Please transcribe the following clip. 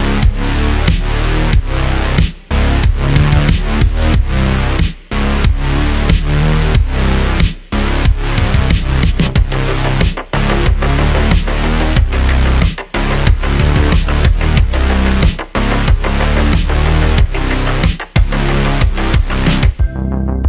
(no speech)